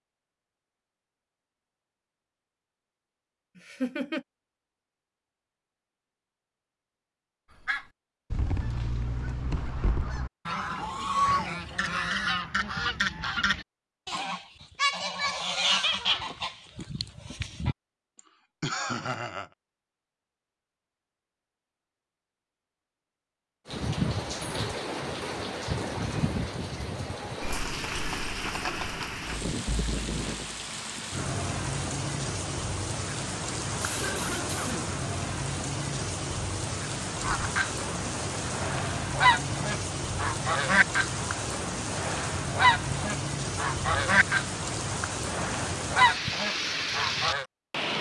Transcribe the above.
(no speech)